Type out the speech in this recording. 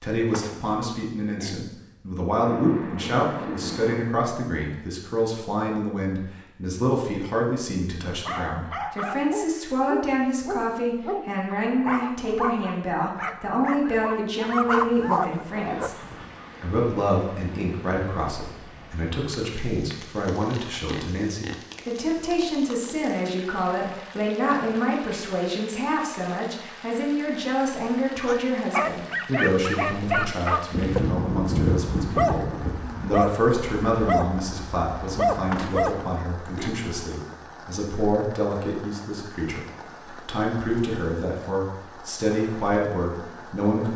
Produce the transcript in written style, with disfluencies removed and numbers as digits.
Teddy was upon his feet in an instant, and with a wild whoop and shout he was scudding across the green, his curls flying in the wind, and his little feet hardly seeming to touch the ground. Sir Francis swallowed down his coffee and rang the table handbell, the only bell you generally meet with in France. I rubbed love and ink right across it, and I took such pains, for I wanted to show it to Nancy. The temptation to sin, as you call it, lay not in my persuasions half so much as in your jealous anger toward your husband. Ago she had come with her child to make her home amongst her husband's people, and though at first her mother-in-law, Mrs. Clapp, was inclined to look upon her contemptuously as a poor, delicate, useless creature, time proved to her that for steady, quiet work no one could